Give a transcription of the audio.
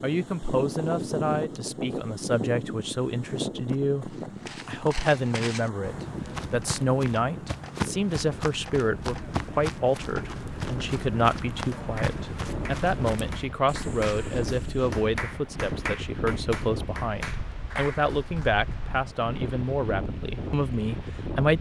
Are you composed enough, said I, to speak on the subject which so interested you? I hope heaven may remember it. That snowy night, it seemed as if her spirit were quite altered, and she could not be too quiet. At that moment she crossed the road as if to avoid the footsteps that she heard so close behind, and without looking back, passed on even more rapidly. Of me, I might